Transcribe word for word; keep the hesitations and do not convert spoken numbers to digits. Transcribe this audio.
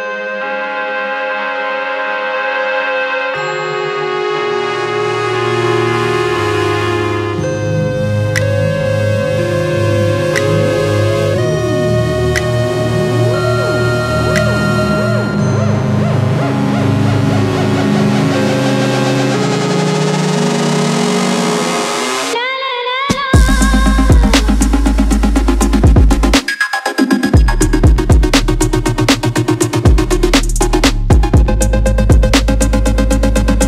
(no speech)